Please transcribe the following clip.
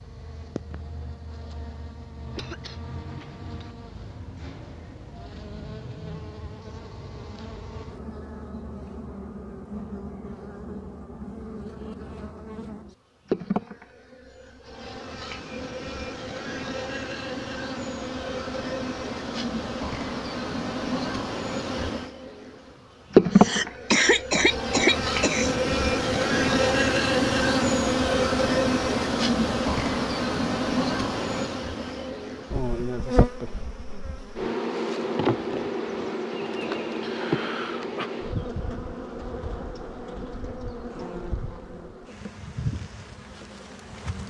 (no speech)